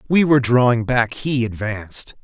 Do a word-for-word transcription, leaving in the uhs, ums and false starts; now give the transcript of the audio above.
We were drawing back. He advanced.